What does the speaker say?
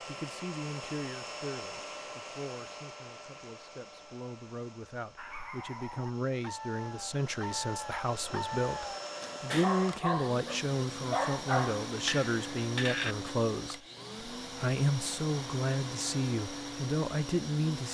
You could see the interior clearly, the floor sinking a couple of steps below the road without, which had become raised during the centuries since the house was built. A glimmering candlelight shone from a front window, the shutters being yet unclosed. "I am so glad to see you, and though I didn't mean to